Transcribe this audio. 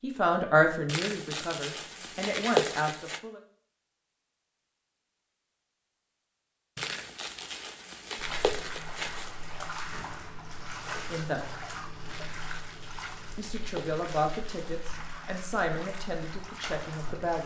He found Arthur nearly recovered, and at once asked a full in Dutch. Mr. Travilla bought the tickets, and Simon attended to the checking of the baggage.